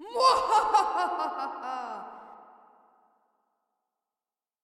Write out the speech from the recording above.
(no speech)